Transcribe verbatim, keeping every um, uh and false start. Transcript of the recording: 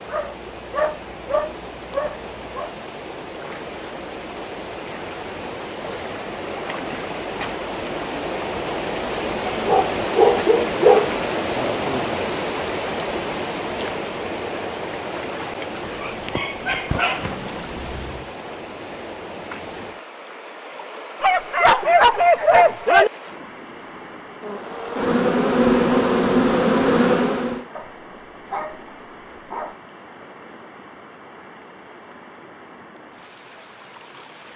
(no speech)